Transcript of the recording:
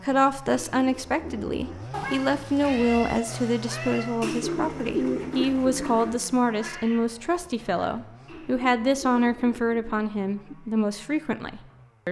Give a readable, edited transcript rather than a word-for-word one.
cut off thus unexpectedly. He left no will as to the disposal of his property. He who was called the smartest and most trusty fellow, who had this honor conferred upon him the most frequently.